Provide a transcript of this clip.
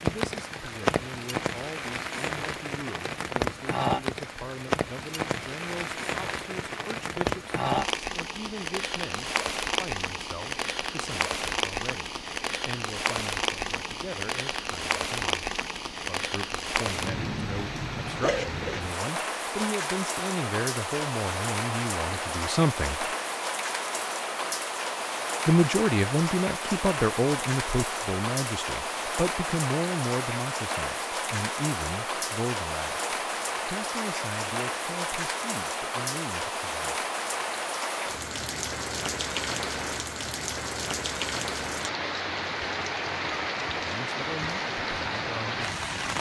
This is the position in which all these unhappy rulers, the Parliament, governors, generals, officers, archbishops, and even rich men find themselves to some extent already, and will find themselves together as time goes on. Our group pointed at no obstruction to anyone, but he had been standing there the whole morning and he wanted to do something. The majority of them do not keep up their old inapproachable majesty, but become more and more democratized, and even vulgarized, casting aside the external prestige that remains to them.